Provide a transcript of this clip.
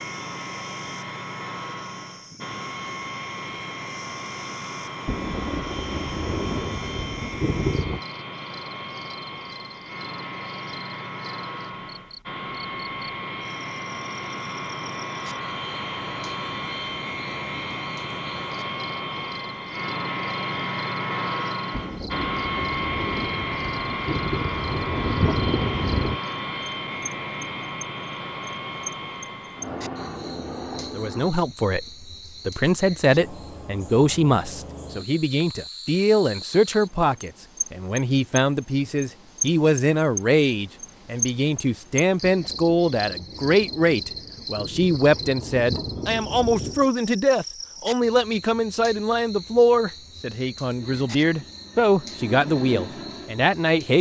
There was no help for it. The prince had said it, and go she must. So he began to feel and search her pockets, and when he found the pieces, he was in a rage, and began to stamp and scold at a great rate, while she wept and said, "I am almost frozen to death. Only let me come inside and lie on the floor," said Hacon Grizzlebeard. So she got the wheel, and at night